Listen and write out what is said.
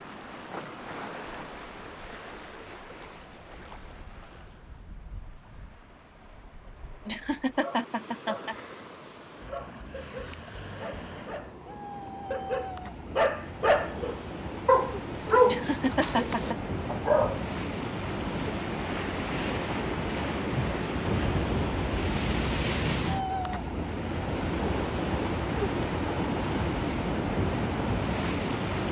(no speech)